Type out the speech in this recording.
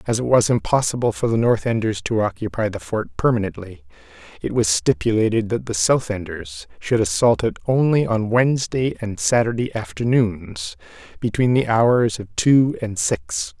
as it was impossible for the North Enders to occupy the fort permanently. It was stipulated that the South Enders should assault it only on Wednesday and Saturday afternoons, between the hours of 2 and 6.